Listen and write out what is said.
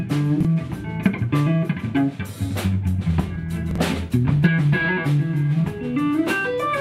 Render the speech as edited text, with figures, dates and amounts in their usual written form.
(no speech)